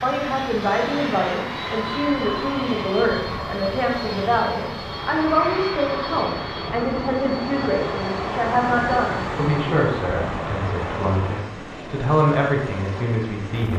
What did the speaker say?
All you have been riding and riding and feeling the beauty of the earth and the camps of the valley. I have always stayed at home and intended to do great things which I have not done. To be sure, sir, answered Columbus, to tell him everything as soon as we see him.